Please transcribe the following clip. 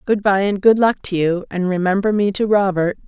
Goodbye and good luck to you, and remember me to Robert.